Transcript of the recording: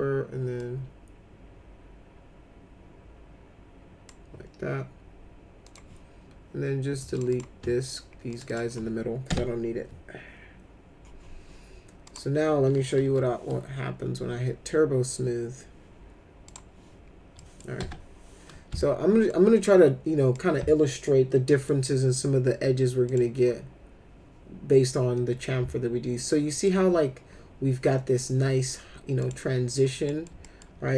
and then like that. And then just delete these guys in the middle because I don't need it. So now let me show you what happens when I hit Turbo Smooth. All right. So I'm gonna try to, you know, kind of illustrate the differences in some of the edges we're gonna get based on the chamfer that we do. So you see how like we've got this nice, you know, transition, right?